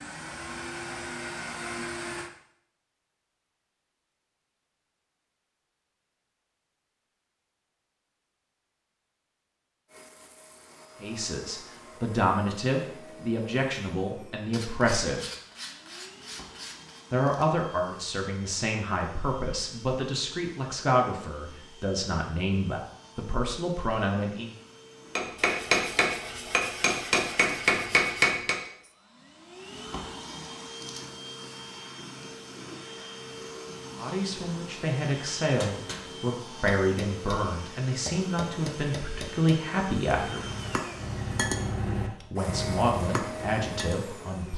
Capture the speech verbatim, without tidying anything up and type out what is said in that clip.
Aces, the dominative, the objectionable, and the impressive. There are other arts serving the same high purpose, but the discrete lexicographer does not name them. The personal pronoun in each bodies from which they had exhaled were buried and burned, and they seemed not to have been particularly happy after. Whence maudlin, adjective, unpleasant.